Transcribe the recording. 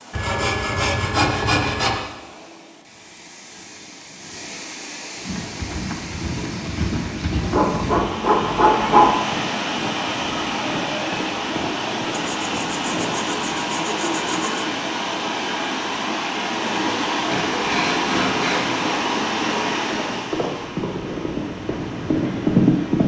(no speech)